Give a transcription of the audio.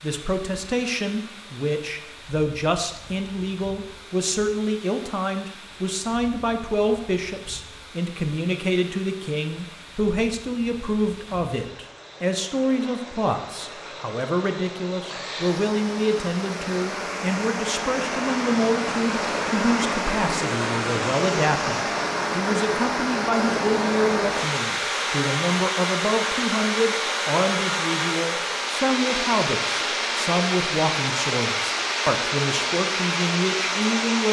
This protestation, which, though just and legal, was certainly ill-timed, was signed by 12 bishops and communicated to the king, who hastily approved of it, as stories of plots, however ridiculous, were willingly attended to, and were dispersed among the multitude to whose capacity they were well adapted. He was accompanied by his ordinary retinue, to the number of above 200, armed as usual, some with halberds, some with walking swords, in the misfortunes in which England was